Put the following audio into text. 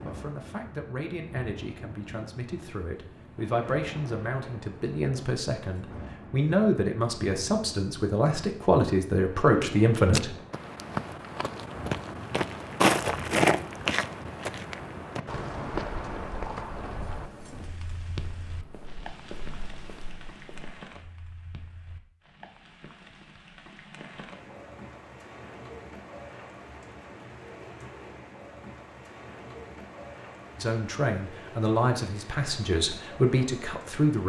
but from the fact that radiant energy can be transmitted through it, with vibrations amounting to billions per second, we know that it must be a substance with elastic qualities that approach the infinite. His own train and the lives of his passengers would be to cut through the